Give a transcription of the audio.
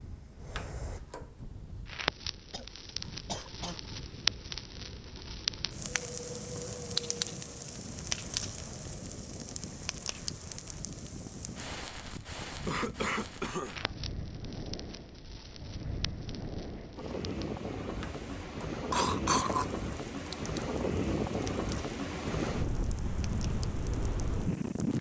(no speech)